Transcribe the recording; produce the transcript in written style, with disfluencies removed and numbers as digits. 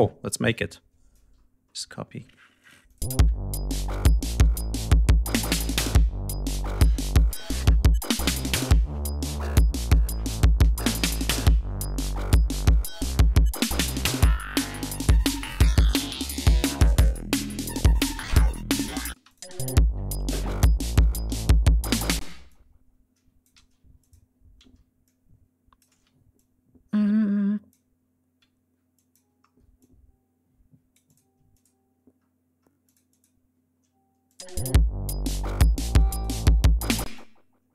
Oh, let's make it. Just copy.